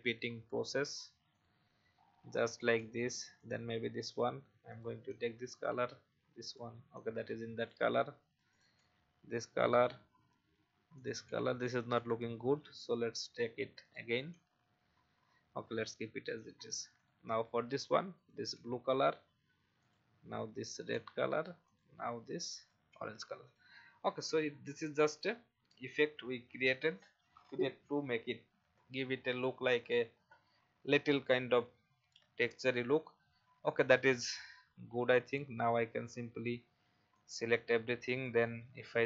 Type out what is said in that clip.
repeating process just like this. Then maybe this one, I'm going to take this color, this one, okay, that is in that color, this color, this color. This is not looking good, so let's take it again. Okay, let's keep it as it is. Now for this one, this blue color, now this red color, now this orange color. Okay, so this is just a effect we created to make it, give it a look like a little kind of texture look. Okay, that is good, I think. Now I can simply select everything. Then if I